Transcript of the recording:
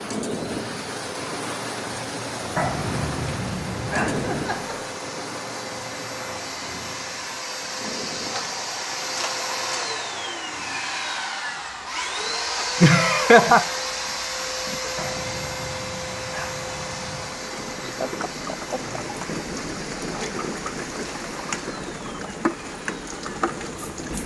(no speech)